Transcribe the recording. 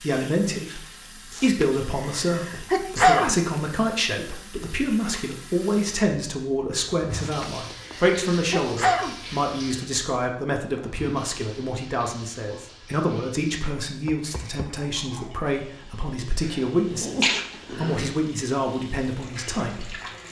The Alimentive is built upon the circle, thoracic on the kite shape, but the pure masculine always tends toward a squareness of outline. Breaks from the shoulder might be used to describe the method of the pure masculine and what he does and says. In other words, each person yields to the temptations that prey upon his particular weaknesses, and what his weaknesses are will depend upon his type.